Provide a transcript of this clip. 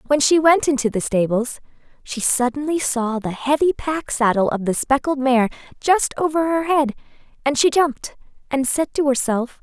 When she went into the stables, she suddenly saw the heavy pack saddle of the speckled mare just over her head, and she jumped and said to herself,